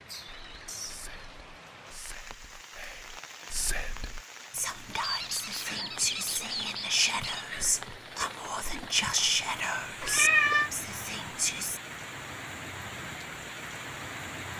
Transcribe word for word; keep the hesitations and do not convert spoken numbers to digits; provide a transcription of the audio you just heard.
Sometimes the things you see in the shadows are more than just shadows. The things you see